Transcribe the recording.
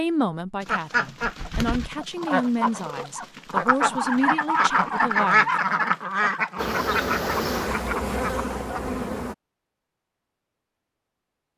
same moment by Catherine, and on catching the young men's eyes, the horse was immediately checked with a laugh.